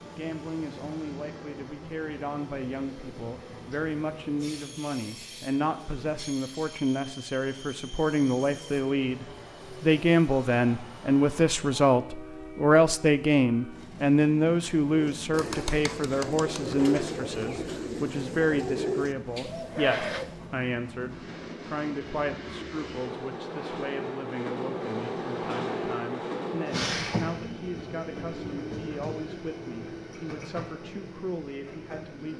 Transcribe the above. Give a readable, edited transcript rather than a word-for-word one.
Gambling is only likely to be carried on by young people very much in need of money and not possessing the fortune necessary for supporting the life they lead. They gamble then, and with this result, or else they game, and then those who lose serve to pay for their horses and mistresses, which is very disagreeable. Yes, I answered, trying to quiet the scruples which this way of living awoke in me from time to time. Nay, now that he has got accustomed to be always with me, he would suffer too cruelly if he had to leave